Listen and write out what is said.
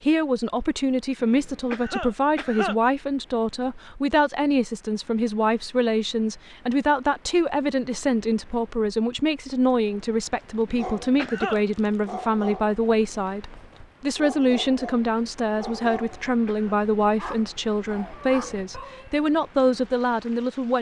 Here was an opportunity for Mr. Tulliver to provide for his wife and daughter without any assistance from his wife's relations, and without that too evident descent into pauperism which makes it annoying to respectable people to meet the degraded member of the family by the wayside. This resolution to come downstairs was heard with trembling by the wife and children. Faces. They were not those of the lad and the little wench